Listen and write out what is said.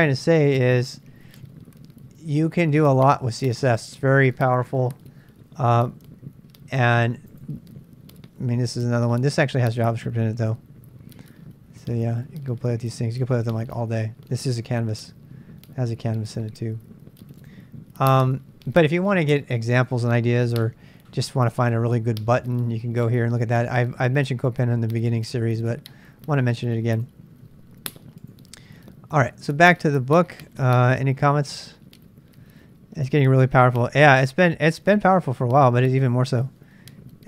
trying to say is you can do a lot with CSS. It's very powerful. And I mean, this is another one. This actually has JavaScript in it though. So yeah, you can go play with these things. You can play with them like all day. This is a canvas. It has a canvas in it too. But if you want to get examples and ideas, or just want to find a really good button, you can go here and look at that. I mentioned CodePen in the beginning series, but I want to mention it again. All right, so back to the book. Any comments? It's getting really powerful. Yeah, it's been powerful for a while, but it's even more so.